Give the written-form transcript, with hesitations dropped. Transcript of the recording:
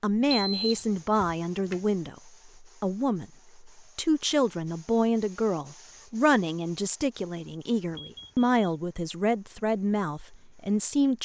A man hastened by under the window. A woman, 2 children, a boy and a girl, running and gesticulating eagerly, smiled with his red thread mouth and seemed